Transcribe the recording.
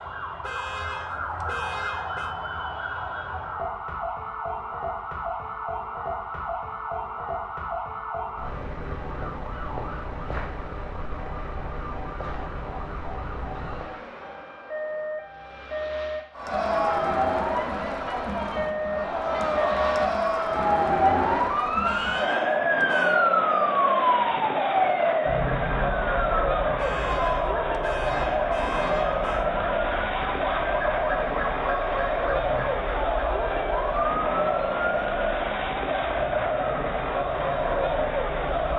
(no speech)